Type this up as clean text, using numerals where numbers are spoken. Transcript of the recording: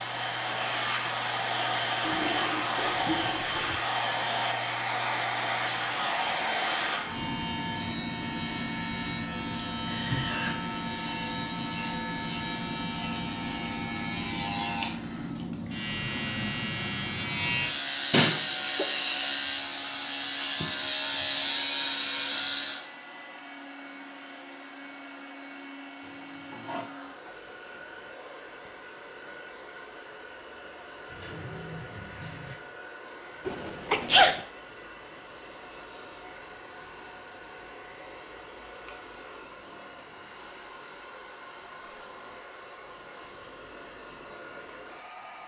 (no speech)